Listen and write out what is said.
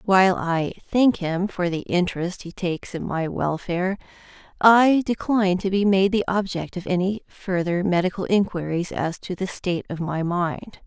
While I thank him for the interest he takes in my welfare, I decline to be made the object of any further medical inquiries as to the state of my mind.